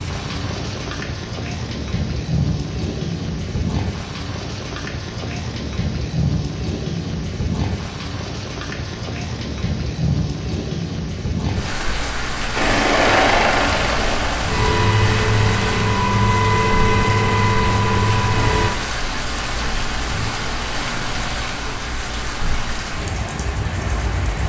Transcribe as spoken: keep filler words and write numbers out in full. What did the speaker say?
(no speech)